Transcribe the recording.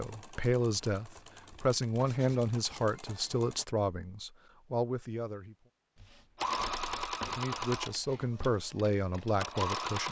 pale as death, pressing one hand on his heart to still its throbbings, while with the other he pointed beneath which a silken purse lay on a black velvet cushion.